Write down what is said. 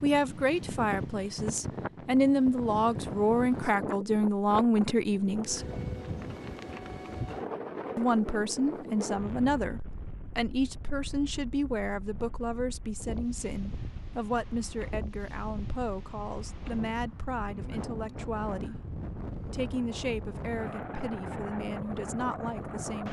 We have great fireplaces, and in them the logs roar and crackle during the long winter evenings. One person and some of another, and each person should beware of the book lover's besetting sin, of what Mr. Edgar Allan Poe calls the mad pride of intellectuality, taking the shape of arrogant pity for the man who does not like the same